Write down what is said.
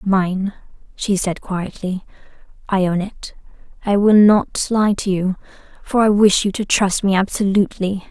"Mine," she said quietly. "I own it. I will not lie to you, for I wish you to trust me absolutely,